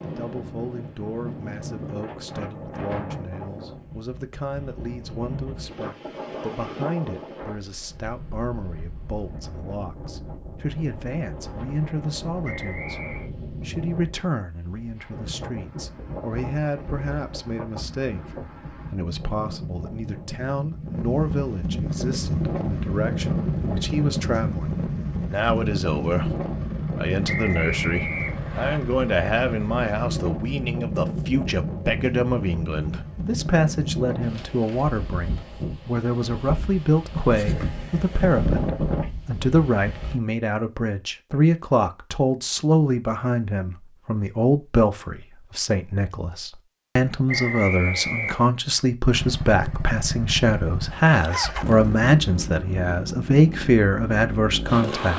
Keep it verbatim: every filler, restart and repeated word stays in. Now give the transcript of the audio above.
The double-folding door of massive oak studded with large nails was of the kind that leads one to expect that behind it there is a stout armory of bolts and locks. Should he advance and re-enter the solitudes? Should he return and re-enter the streets? Or he had, perhaps, made a mistake, and it was possible that neither town nor village existed in the direction in which he was traveling. Now it is over. I enter the nursery. I am going to have in my house the weaning of the future beckerdom of England. This passage led him to a water brink, where there was a roughly built quay with a parapet, and to the right he made out a bridge. Three o'clock tolled slowly behind him from the old belfry of Saint Nicholas. Phantoms of others unconsciously pushes back passing shadows, has, or imagines that he has, a vague fear of adverse contact.